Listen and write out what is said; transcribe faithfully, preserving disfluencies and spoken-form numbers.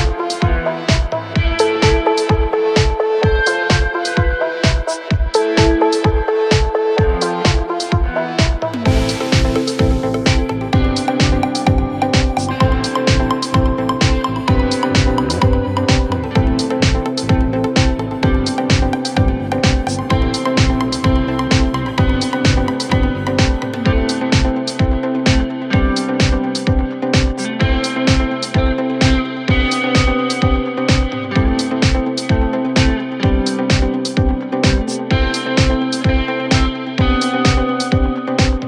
(no speech)